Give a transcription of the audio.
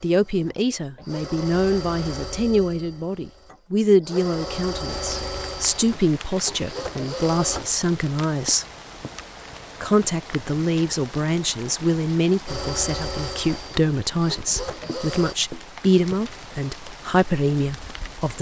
The opium eater may be known by his attenuated body, withered yellow countenance, stooping posture, and glassy sunken eyes. Contact with the leaves or branches will in many people set up an acute dermatitis with much edema and hyperemia of the